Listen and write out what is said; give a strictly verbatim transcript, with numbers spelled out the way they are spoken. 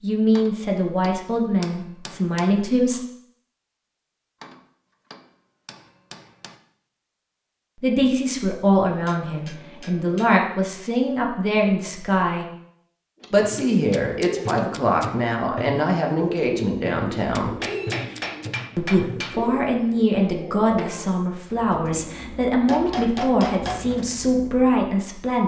You mean, said the wise old man, smiling to himself. The daisies were all around him, and the lark was singing up there in the sky. But see here, it's five o'clock now, and I have an engagement downtown. The wood far and near and the gaudy summer flowers that a moment before had seemed so bright and splendid